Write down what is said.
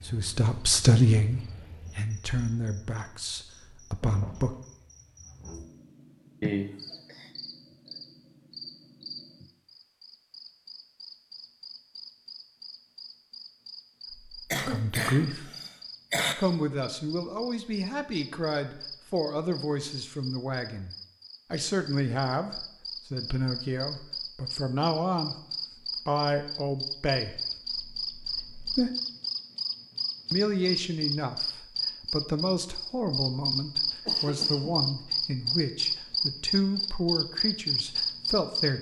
to stop studying and turn their backs upon a book. Come to grief. Come with us and we'll always be happy, cried 4 other voices from the wagon. I certainly have, said Pinocchio, but from now on, I obey. Humiliation enough, but the most horrible moment was the one in which the 2 poor creatures felt their